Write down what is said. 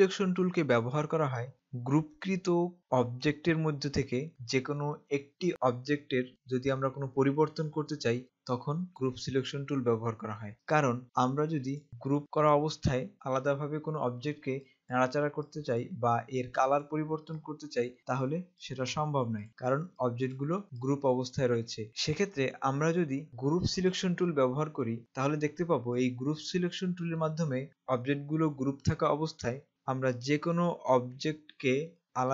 Selection টুলকে ব্যবহার করা হয় গ্রুপকৃত অবজেক্টের মধ্যে থেকে যে কোনো একটি অবজেক্টের যদি আমরা কোনো পরিবর্তন করতে চাই তখন গ্রুপ সিলেকশন টুল ব্যবহার করা হয়। কারণ আমরা যদি গ্রুপ করা অবস্থায় আলাদাভাবে কোনো অবজেক্টকে নাড়াচাড়া করতে চাই বা এর কালার পরিবর্তন করতে চাই তাহলে সেটা সম্ভব নয়, কারণ অবজেক্টগুলো গ্রুপ অবস্থায় রয়েছে। সেক্ষেত্রে আমরা যদি গ্রুপ সিলেকশন টুল ব্যবহার করি তাহলে দেখতে পাবো এই গ্রুপ সিলেকশন টুলের মাধ্যমে অবজেক্টগুলো গ্রুপ থাকা অবস্থায় আমরা যে কোনো অবজেক্টকে